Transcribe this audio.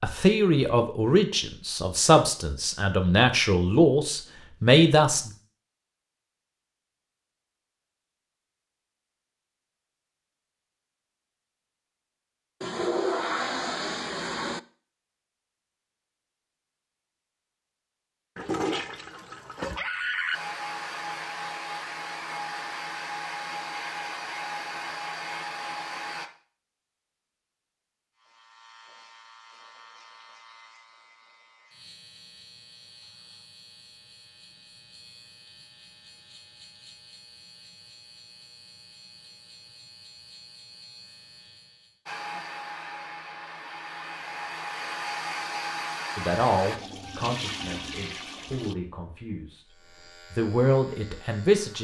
A theory of origins of substance and of natural laws may thus that all consciousness is wholly confused. The world it envisages